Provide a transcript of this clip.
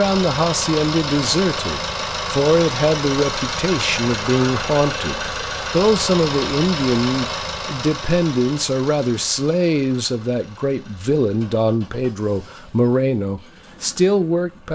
found the hacienda deserted, for it had the reputation of being haunted. Though some of the Indian dependents are rather slaves of that great villain, Don Pedro Moreno, still worked